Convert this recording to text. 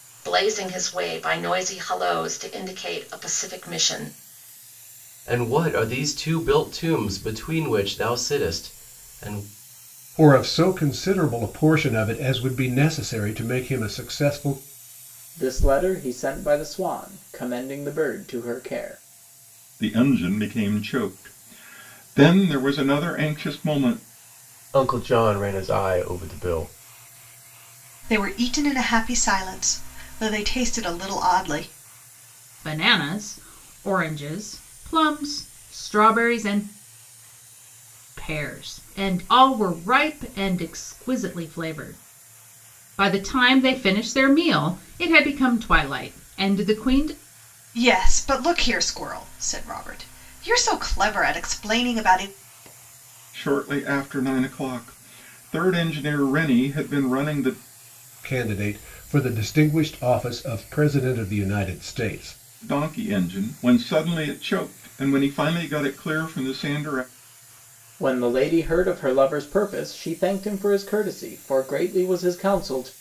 blazing his way by noisy hellos to indicate a pacific mission. And what are these 2 built tombs between which thou sittest, and or of so considerable a portion of it as would be necessary to make him a successful... This letter he sent by the Swan, commending the bird to her care. The engine became choked. Then there was another anxious moment. Uncle John ran his eye over the bill. They were eaten in a happy silence, though they tasted a little oddly. Bananas, oranges, plums, strawberries, and pears, and all were ripe and exquisitely flavored. By the time they finished their meal, it had become twilight, and the Queen... Yes, but look here, Squirrel, said Robert. You're so clever at explaining about it. Shortly after 9 o'clock, 3rd Engineer Rennie had been running the candidate for the distinguished office of President of the United States donkey engine, when suddenly it choked, and when he finally got it clear from the sander... When the lady heard of her lover's purpose, she thanked him for his courtesy, for greatly was his counsel